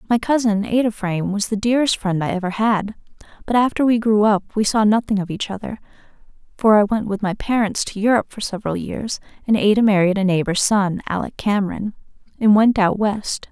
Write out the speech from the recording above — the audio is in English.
My cousin, Ada Frame, was the dearest friend I ever had, but after we grew up, we saw nothing of each other, for I went with my parents to Europe for several years, and Ada married a neighbor's son, Alec Cameron, and went out west.